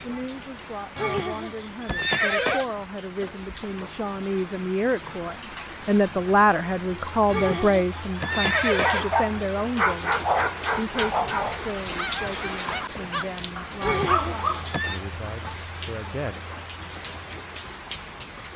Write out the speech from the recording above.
The news was brought by a wandering hunter that a quarrel had arisen between the Shawnees and the Iroquois, and that the latter had recalled their braves from the frontier to defend their own game, in case of hostility breaking out between them and the Flying Squad. They are dead.